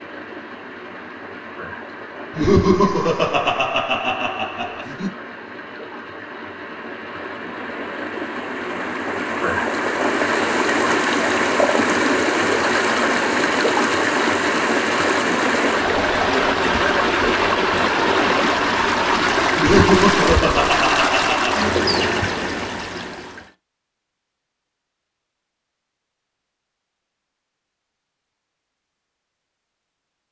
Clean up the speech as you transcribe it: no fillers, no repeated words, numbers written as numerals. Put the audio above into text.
(no speech)